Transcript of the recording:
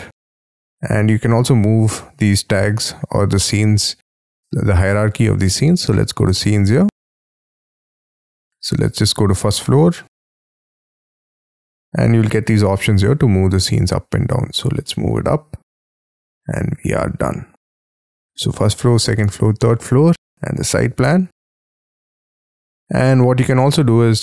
And you can also move these tags or the scenes, the hierarchy of these scenes. So let's go to scenes here. So let's just go to first floor. And you'll get these options here to move the scenes up and down. So let's move it up and we are done. So first floor, second floor, third floor, and the site plan. And what you can also do is